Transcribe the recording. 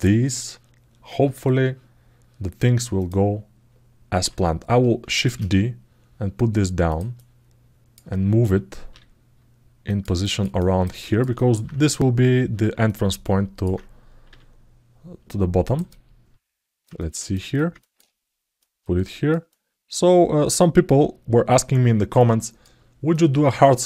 this, hopefully the things will go as planned. I will Shift D and put this down and move it in position around here, because this will be the entrance point to the bottom. Let's see here, put it here. So some people were asking me in the comments, would you do a hard